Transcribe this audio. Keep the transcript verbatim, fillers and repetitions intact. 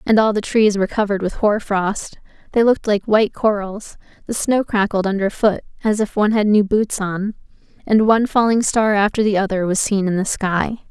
and all the trees were covered with hoarfrost. They looked like white corals. The snow crackled underfoot, as if one had new boots on, and one falling star after the other was seen in the sky.